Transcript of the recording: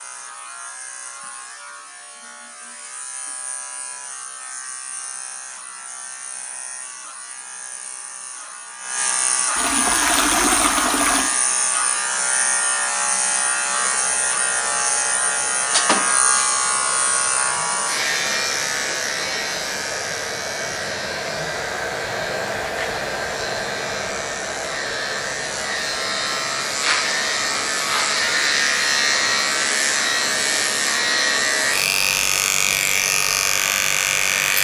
(no speech)